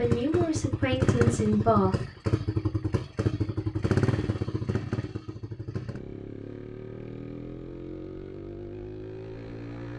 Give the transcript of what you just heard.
A numerous acquaintance in Bath.